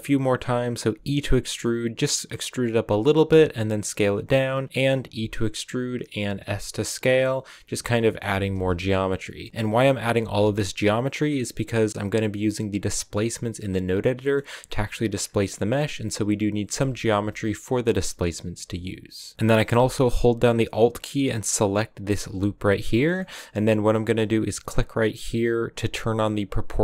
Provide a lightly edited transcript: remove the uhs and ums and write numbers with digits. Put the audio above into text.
a few more times. So E to extrude, just extrude it up a little bit and then scale it down, and E to extrude and S to scale, just kind of adding more geometry. And why I'm adding all of this geometry is because I'm going to be using the displacements in the node editor to actually displace the mesh, and so we do need some geometry for the displacements to use. And then I can also hold down the Alt key and select this loop right here, and then what I'm going to do is click right here to turn on the proportional